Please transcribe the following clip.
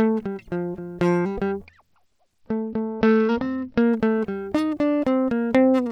(no speech)